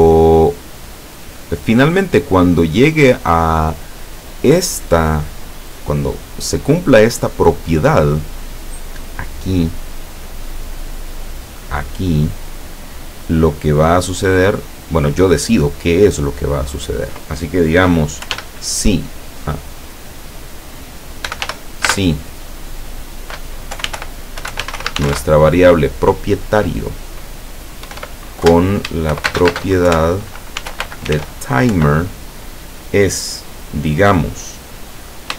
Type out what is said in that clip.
finalmente cuando llegue a cuando se cumpla esta propiedad, aquí lo que va a suceder, bueno, yo decido qué es lo que va a suceder. Así que digamos, si nuestra variable propietario con la propiedad de timer es, digamos,